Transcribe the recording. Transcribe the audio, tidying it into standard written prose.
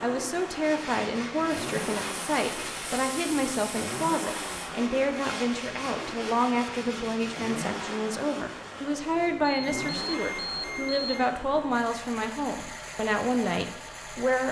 I was so terrified and horror-stricken at the sight that I hid myself in a closet and dared not venture out till long after the bloody transaction was over. I was hired by a Mr. Stewart, who lived about 12 miles from my home. Went out one night, where